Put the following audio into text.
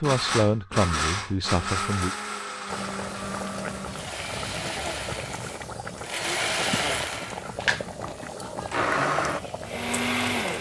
who are slow and clumsy, who suffer from weakness.